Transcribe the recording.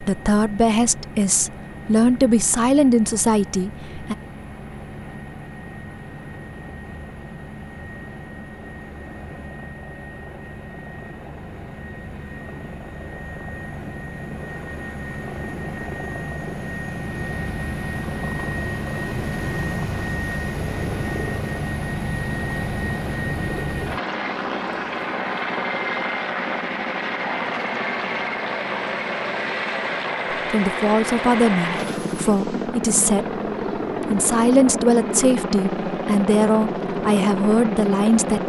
The third behest is learn to be silent in society. From the faults of other men, for it is said, in silence dwelleth safety, and thereon I have heard the lines that